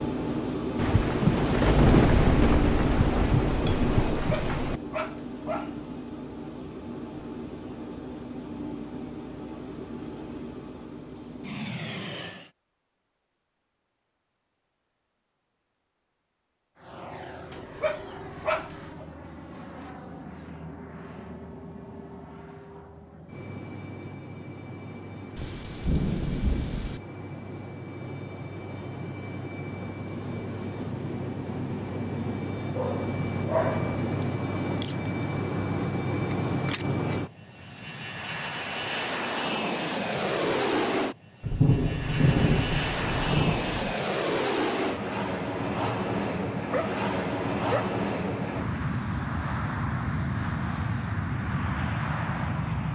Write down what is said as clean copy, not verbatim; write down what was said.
(no speech)